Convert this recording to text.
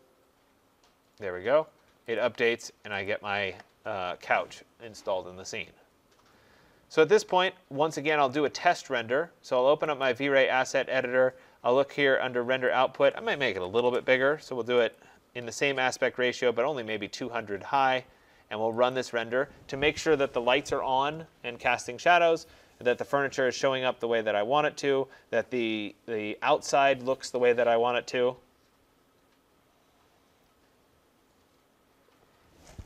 There we go. It updates and I get my couch installed in the scene. So at this point, once again, I'll do a test render. So I'll open up my V-Ray asset editor. I'll look here under render output. I might make it a little bit bigger. So we'll do it in the same aspect ratio, but only maybe 200 high. And we'll run this render to make sure that the lights are on and casting shadows, that the furniture is showing up the way that I want it to, that the outside looks the way that I want it to.